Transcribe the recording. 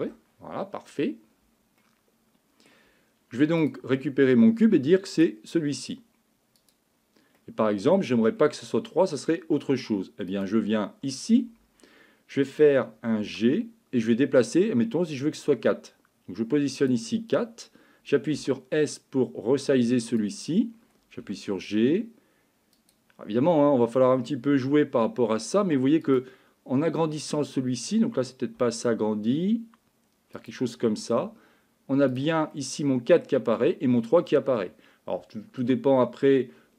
Voilà, parfait. Je vais donc récupérer mon cube et dire que c'est celui-ci. Et par exemple, j'aimerais pas que ce soit 3, ça serait autre chose. Eh bien, je viens ici, je vais faire un G et je vais déplacer, mettons si je veux que ce soit 4. Donc je positionne ici 4, j'appuie sur S pour resizer celui-ci, j'appuie sur G. Alors évidemment, hein, on va falloir un petit peu jouer par rapport à ça, mais vous voyez que en agrandissant celui-ci, donc là c'est peut-être pas assez agrandi, faire quelque chose comme ça, on a bien ici mon 4 qui apparaît et mon 3 qui apparaît. Alors tout dépend après